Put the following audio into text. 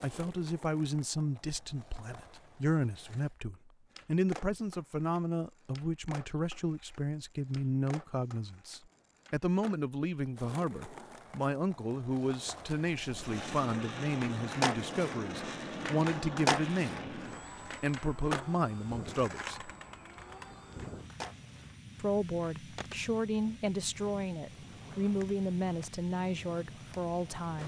I felt as if I was in some distant planet, Uranus or Neptune, and in the presence of phenomena of which my terrestrial experience gave me no cognizance. At the moment of leaving the harbor, my uncle, who was tenaciously fond of naming his new discoveries, wanted to give it a name, and proposed mine amongst others. Patrol board, shorting and destroying it, removing the menace to Nyjord for all time.